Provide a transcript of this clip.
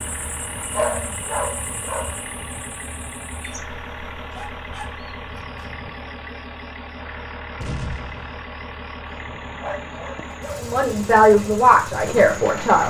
Money value of the watch I care for, child.